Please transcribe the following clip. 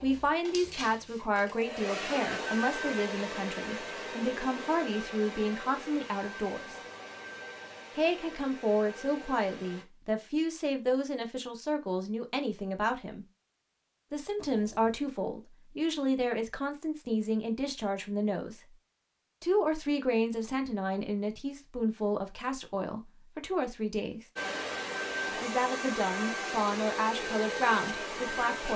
We find these cats require a great deal of care unless they live in the country, and become hardy through being constantly out of doors. Haig had come forward so quietly that few save those in official circles knew anything about him. The symptoms are twofold. Usually there is constant sneezing and discharge from the nose. 2 or 3 grains of santonine in a teaspoonful of castor oil for 2 or 3 days. Is that of the dun, fawn, or ash-colored ground with black